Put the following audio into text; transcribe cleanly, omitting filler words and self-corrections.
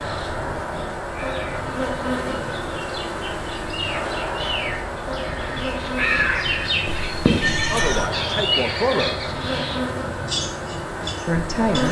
Otherwise, take what follows. For a tire.